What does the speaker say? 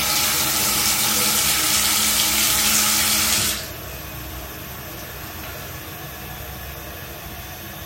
(no speech)